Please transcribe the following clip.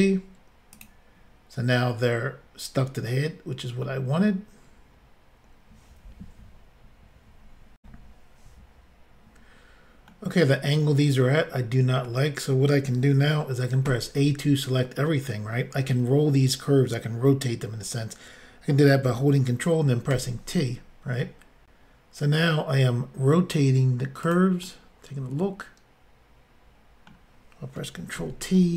So now they're stuck to the head, which is what I wanted. Okay, the angle these are at, I do not like. So what I can do now is I can press A to select everything, right? I can roll these curves. I can rotate them in a sense. I can do that by holding Control and then pressing T, right? So now I am rotating the curves, taking a look. I'll press Control T.